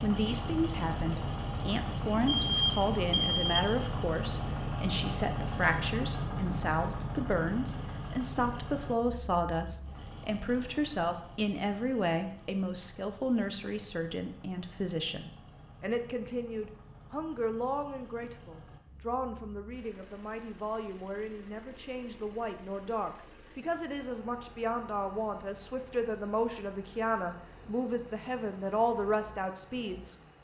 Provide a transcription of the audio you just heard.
When these things happened, Aunt Florence was called in as a matter of course, and she set the fractures and salved the burns and stopped the flow of sawdust and proved herself in every way a most skillful nursery surgeon and physician. And it continued, hunger long and grateful, drawn from the reading of the mighty volume wherein is never changed the white nor dark, because it is as much beyond our want as swifter than the motion of the Kiana moveth the heaven that all the rest outspeeds.